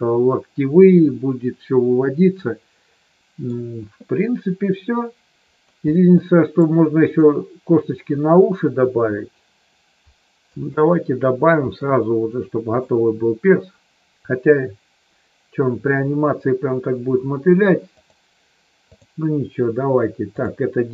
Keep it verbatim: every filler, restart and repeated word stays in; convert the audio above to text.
локтевые, будет все выводиться. В принципе, все. Единственное, что можно еще косточки на уши добавить. Ну, давайте добавим сразу, уже, чтобы готовый был перц. Хотя, что он при анимации прям так будет мотылять. Ну ничего, давайте. Так, это